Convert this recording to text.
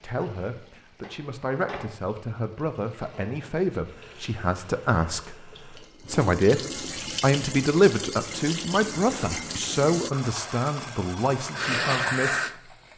Tell her that she must direct herself to her brother for any favour she has to ask. So, my dear, I am to be delivered up to my brother. So understand the licence you have, miss.